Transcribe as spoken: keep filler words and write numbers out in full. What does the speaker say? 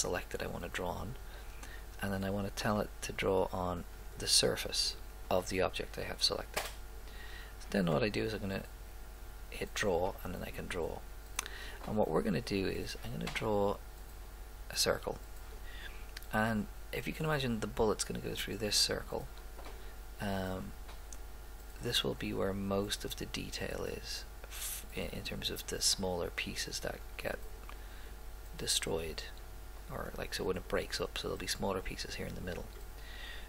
selected I want to draw on, and then I want to tell it to draw on the surface of the object I have selected. So then what I do is I'm going to hit draw, and then I can draw. And what we're going to do is I'm going to draw a circle, and if you can imagine, the bullet's going to go through this circle. Um, this will be where most of the detail is f in terms of the smaller pieces that get destroyed, or like so when it breaks up, so there'll be smaller pieces here in the middle.